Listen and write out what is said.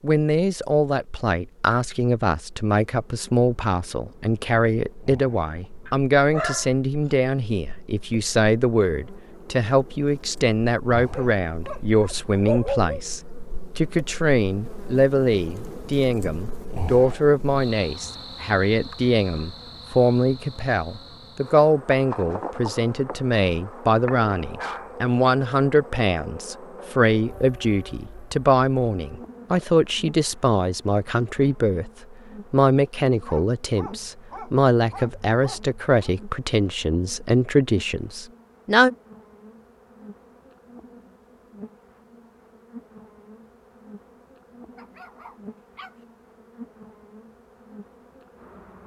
When there's all that plate asking of us to make up a small parcel and carry it away, I'm going to send him down here, if you say the word, to help you extend that rope around your swimming place. To Katrine Leveille D'Enghien, daughter of my niece, Harriet D'Enghien, formerly Capel, the gold bangle presented to me by the Rani, and £100, free of duty, to buy mourning. I thought she despised my country birth, my mechanical attempts, my lack of aristocratic pretensions and traditions. No.